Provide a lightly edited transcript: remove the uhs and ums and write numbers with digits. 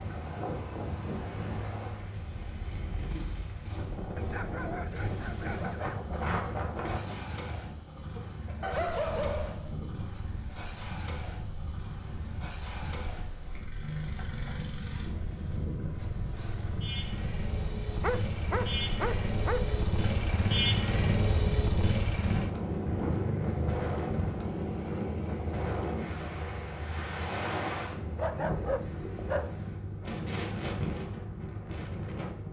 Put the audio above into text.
(no speech)